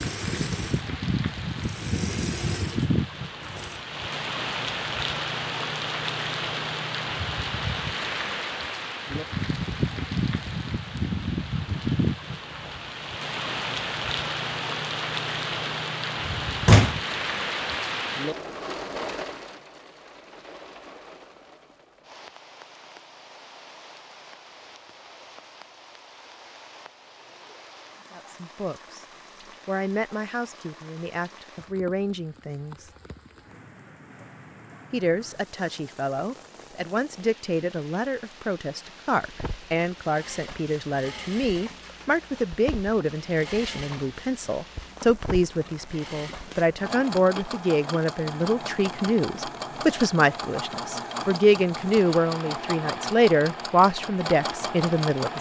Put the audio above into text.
Some books, where I met my housekeeper in the act of rearranging things. Peters, a touchy fellow, at once dictated a letter of protest to Clark, and Clark sent Peters' letter to me, marked with a big note of interrogation in blue pencil. So pleased with these people that I took on board with the gig one of their little tree canoes, which was my foolishness, for gig and canoe were only 3 nights later washed from the decks into the middle of the